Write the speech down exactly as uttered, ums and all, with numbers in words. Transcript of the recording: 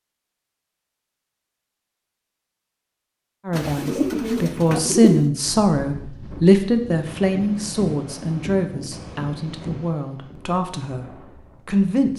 paradise before sin and sorrow lifted their flaming swords and drove us out into the world after her, convinced